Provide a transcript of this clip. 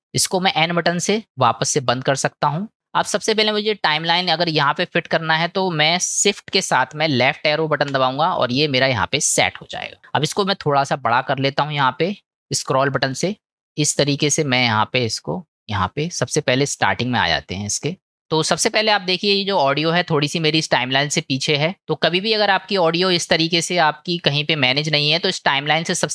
इसको मैं N button से वापस से बंद कर सकता हूँ। अब सबसे पहले मुझे टाइमलाइन अगर यहाँ पे फिट करना है तो मैं शिफ्ट के साथ में लेफ्ट एरो बटन दबाऊंगा और ये मेरा यहाँ पे सेट हो जाएगा। अब इसको मैं थोड़ा सा बड़ा कर लेता हूँ यहाँ पे स्क्रॉल बटन से। इस तरीके से मैं यहाँ पे इसको सबसे पहले स्टार्टिंग में आ जाते हैं इसके। तो सबसे पहले आप देखिए ये जो ऑडियो है थोड़ी सी मेरी इस टाइमलाइन से पीछे है। तो कभी भी अगर आपकी ऑडियो इस तरीके से आपकी कहीं पे मैनेज नहीं है तो इस टाइमलाइन से